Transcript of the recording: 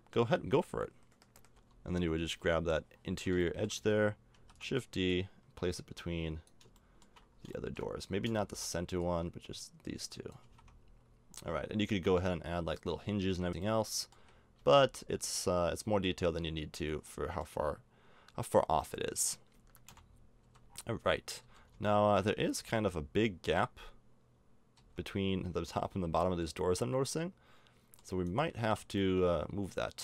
go ahead and go for it. And then you would just grab that interior edge there, Shift D, place it between the other doors. Maybe not the center one, but just these two. Alright, and you could go ahead and add like little hinges and everything else, but it's more detailed than you need to for how far off it is. Alright, now there is kind of a big gap between the top and the bottom of these doors I'm noticing, so we might have to move that.